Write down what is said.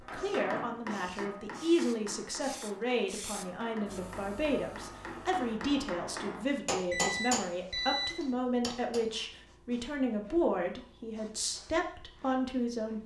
clear on the matter of the easily successful raid upon the island of Barbados. Every detail stood vividly in his memory, up to the moment at which, returning aboard, he had stepped onto his own